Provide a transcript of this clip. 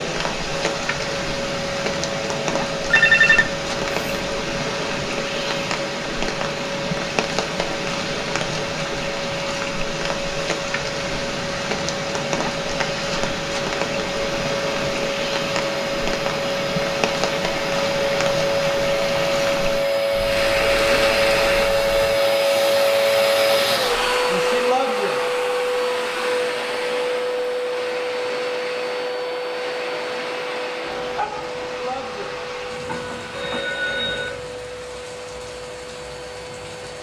(no speech)